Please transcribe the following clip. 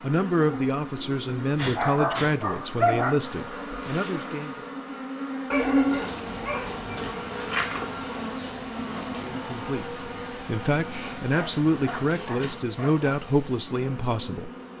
A number of the officers and men were college graduates when they enlisted, and others gained incomplete. In fact, an absolutely correct list is no doubt hopelessly impossible.